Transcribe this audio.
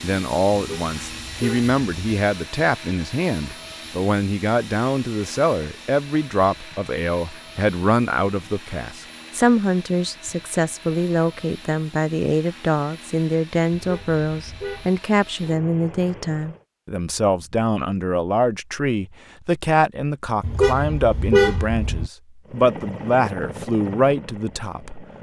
Then all at once he remembered he had the tap in his hand, but when he got down to the cellar, every drop of ale had run out of the cask. Some hunters successfully locate them by the aid of dogs in their dens or burrows and capture them in the daytime. Themselves down under a large tree, the cat and the cock climbed up into the branches, but the latter flew right to the top.